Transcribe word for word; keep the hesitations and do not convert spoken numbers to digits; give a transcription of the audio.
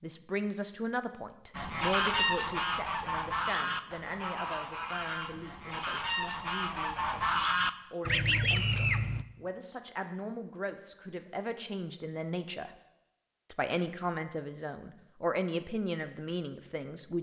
This brings us to another point, more difficult to accept and understand than any other, requiring belief in events not usually accepted, or indeed entered, whether such abnormal growths could have ever changed in their nature. By any comment of his own, or any opinion of the meaning of things, would